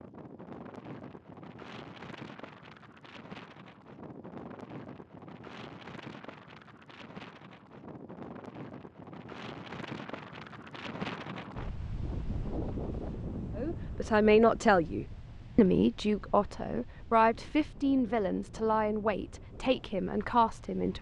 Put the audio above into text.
But I may not tell you. Enemy, Duke Otto, bribed 15 villains to lie in wait, take him and cast him into